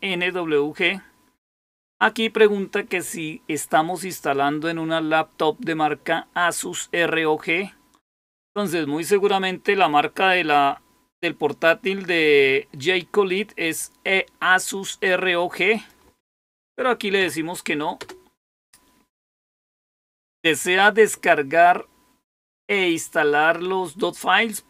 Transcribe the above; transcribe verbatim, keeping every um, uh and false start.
N W G. Aquí pregunta que si estamos instalando en una laptop de marca Asus R O G. Entonces muy seguramente la marca de la, del portátil de Jaycolite es Asus R O G. Pero aquí le decimos que no. ¿Desea descargar e instalar los .files?